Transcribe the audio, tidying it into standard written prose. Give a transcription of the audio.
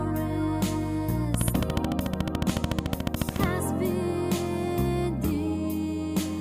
(no speech)